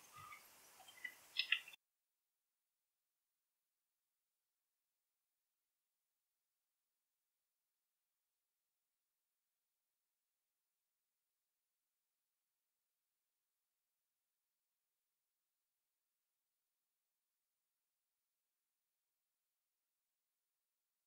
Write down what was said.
(no speech)